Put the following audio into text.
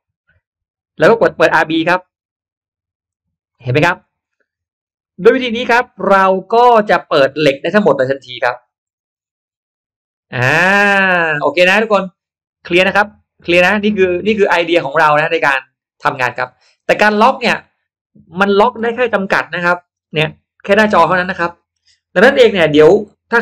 แล้วก็กดเปิด RB ครับเห็นไหมครับด้วยวิธีนี้ครับเราก็จะเปิดเหล็กได้ทั้งหมดในทันทีครับโอเคนะทุกคนเคลียร์นะครับเคลียร์นะนี่คือไอเดียของเรานะในการทำงานครับแต่การล็อกเนี่ยมันล็อกได้แค่จำกัดนะครับเนี่ยแค่หน้าจอเท่านั้นนะครับดังนั้นเองเนี่ยเดี๋ยว